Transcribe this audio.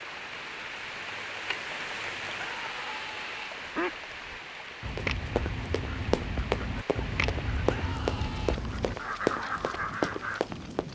(no speech)